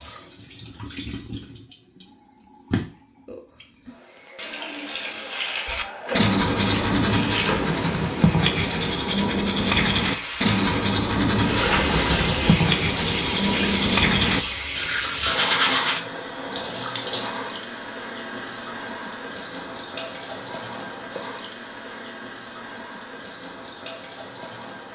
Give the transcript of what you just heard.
(no speech)